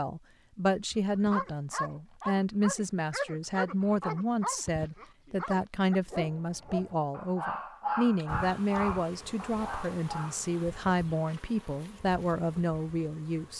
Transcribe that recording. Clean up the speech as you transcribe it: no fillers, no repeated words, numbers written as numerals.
but she had not done so, and Mrs. Masters had more than once said that that kind of thing must be all over, meaning that Mary was to drop her intimacy with high-born people that were of no real use.